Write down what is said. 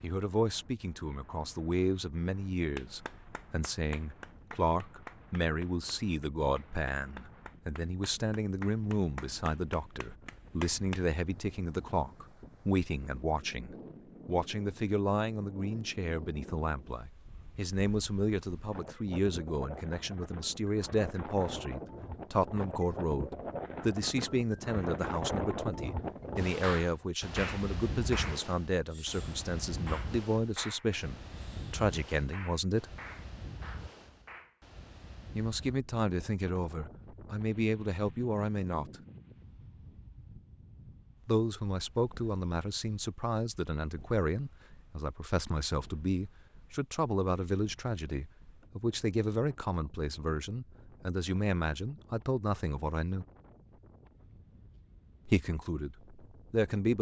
he heard a voice speaking to him across the waves of many years, and saying, "Clark, Mary will see the god Pan." And then he was standing in the grim room beside the doctor, listening to the heavy ticking of the clock, waiting and watching the figure lying on the green chair beneath the lamplight. His name was familiar to the public 3 years ago in connection with a mysterious death in Paul Street, Tottenham Court Road, the deceased being the tenant of the house number 20, in the area of which a gentleman of good position was found dead under circumstances not devoid of suspicion. Tragic ending, wasn't it? "You must give me time to think it over. I may be able to help you or I may not." Those whom I spoke to on the matter seemed surprised that an antiquarian, as I professed myself to be, should trouble about a village tragedy, of which they gave a very commonplace version, and as you may imagine, I told nothing of what I knew. He concluded, "There can be but